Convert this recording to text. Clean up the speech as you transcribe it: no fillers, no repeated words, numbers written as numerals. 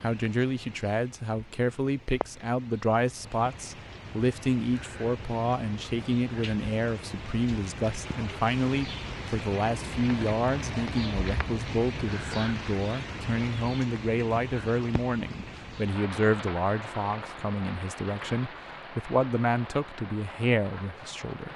How gingerly she treads, how carefully picks out the driest spots, lifting each forepaw and shaking it with an air of supreme disgust, and finally, for the last few yards, making a reckless bolt to the front door, turning home in the grey light of early morning, when he observed a large fox coming in his direction, with what the man took to be a hare over his shoulder.